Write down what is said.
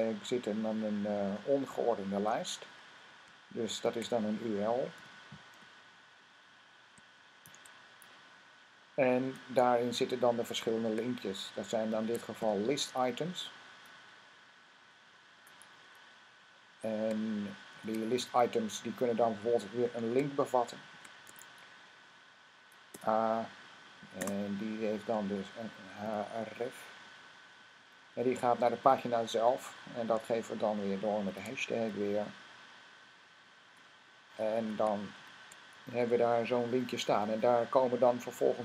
Ik zit aan een ongeordende lijst. Dus dat is dan een UL. En daarin zitten dan de verschillende linkjes. Dat zijn dan in dit geval list items. En die list items die kunnen dan bijvoorbeeld weer een link bevatten. En die heeft dan dus een href. En die gaat naar de pagina zelf. En dat geven we dan weer door met de hashtag weer. En dan hebben we daar zo'n linkje staan. En daar komen dan vervolgens